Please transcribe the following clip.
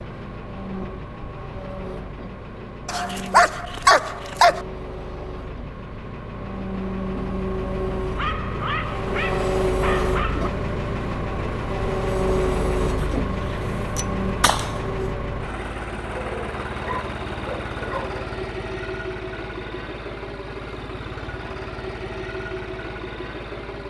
(no speech)